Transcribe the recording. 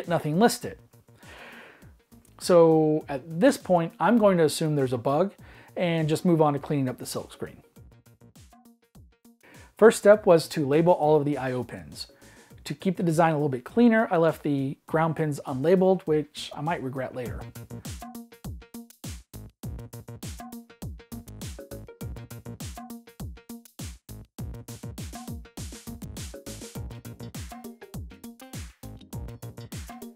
nothing listed. So at this point, I'm going to assume there's a bug and just move on to cleaning up the silk screen. First step was to label all of the I/O pins. To keep the design a little bit cleaner, I left the ground pins unlabeled, which I might regret later.